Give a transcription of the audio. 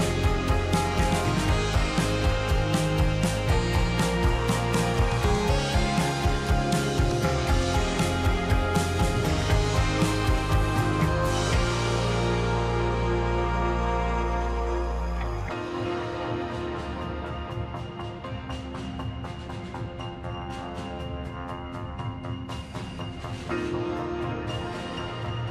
(no speech)